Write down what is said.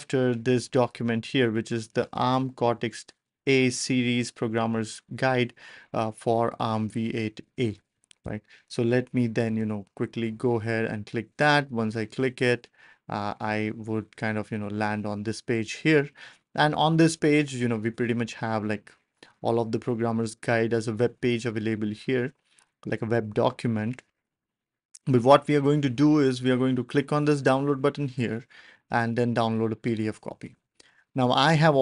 after this document here, which is the ARM Cortex-A series programmer's guide for ARM v8A, right? So let me then, quickly go ahead and click that. Once I click it, I would kind of, land on this page here. And on this page, we pretty much have like all of the programmer's guide as a web page available here, like a web document. But what we are going to do is we are going to click on this download button here and then download a PDF copy. Now I have